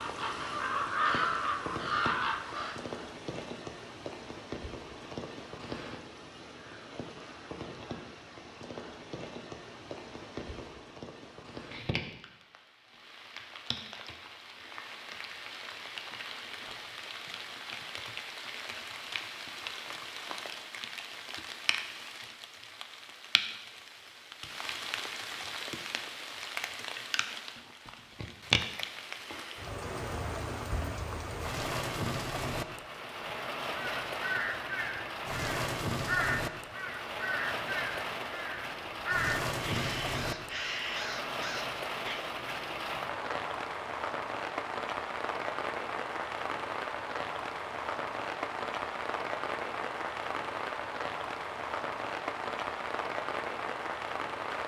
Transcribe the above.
(no speech)